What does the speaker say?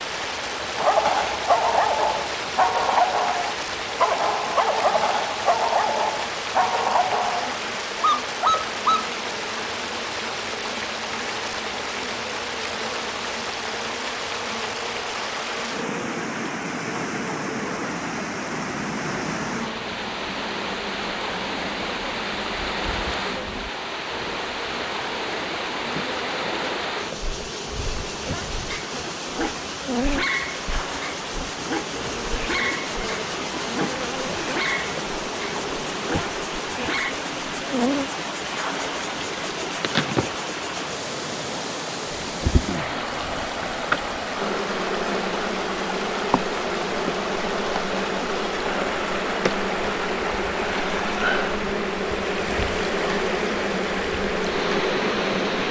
(no speech)